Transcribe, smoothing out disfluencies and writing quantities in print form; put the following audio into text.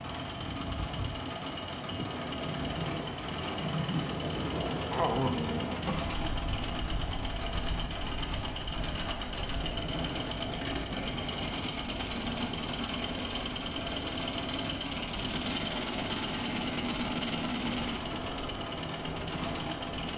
(no speech)